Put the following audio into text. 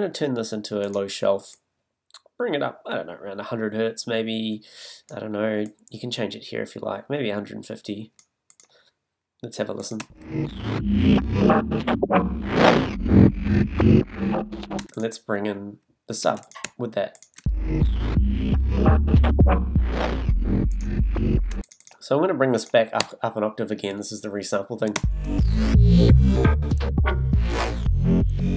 I'm going to turn this into a low shelf, bring it up, I don't know, around 100 Hertz, maybe, I don't know, you can change it here if you like, maybe 150. Let's have a listen. Let's bring in the sub with that. So I'm going to bring this back up an octave again. This is the resample thing.